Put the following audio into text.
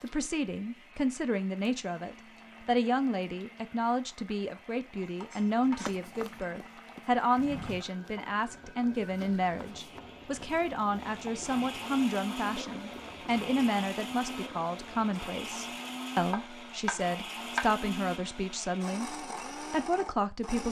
The proceeding, considering the nature of it, that a young lady, acknowledged to be of great beauty and known to be of good birth, had on the occasion been asked and given in marriage, was carried on after a somewhat humdrum fashion, and in a manner that must be called commonplace. "Well," she said, stopping her other speech suddenly, "at what o'clock do people